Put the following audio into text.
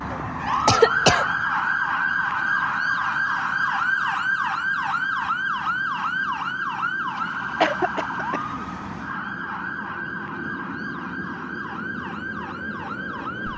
(no speech)